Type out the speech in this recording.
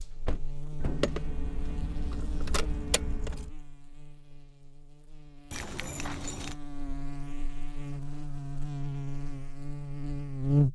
(no speech)